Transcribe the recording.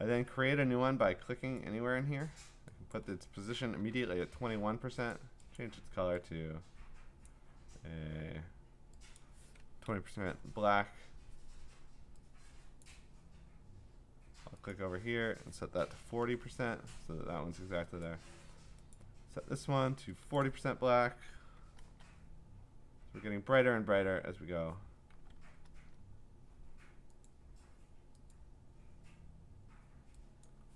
I then create a new one by clicking anywhere in here. I can put its position immediately at 21%, change its color to a 20% black. I'll click over here and set that to 40% so that that one's exactly there. Set this one to 40% black. So we're getting brighter and brighter as we go.